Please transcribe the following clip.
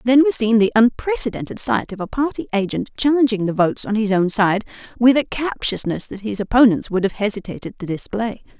Then we've seen the unprecedented sight of a party agent challenging the votes on his own side with a captiousness that his opponents would have hesitated to display.